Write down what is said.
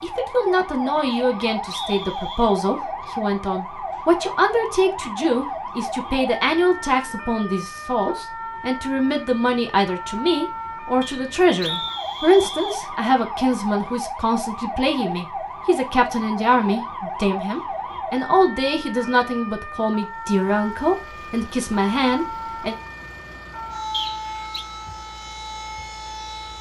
If it will not annoy you again to state the proposal, he went on, what you undertake to do is to pay the annual tax upon these souls and to remit the money either to me or to the treasury. For instance, I have a kinsman who is constantly plaguing me. He's a captain in the army, damn him, and all day he does nothing but call me dear uncle and kiss my hand